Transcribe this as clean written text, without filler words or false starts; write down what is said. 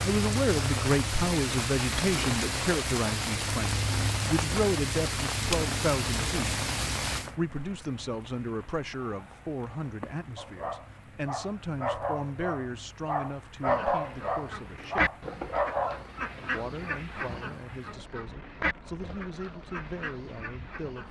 I was aware of the great towers of vegetation that characterize these plants, which grow at a depth of 12,000 feet, reproduce themselves under a pressure of 400 atmospheres, and sometimes form barriers strong enough to impede the course of a ship. Water and flour at his disposal, so that he was able to vary our bill of